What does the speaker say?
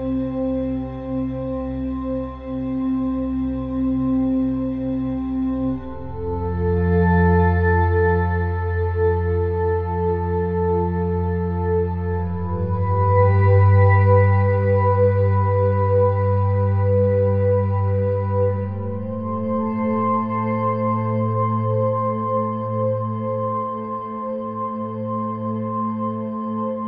(no speech)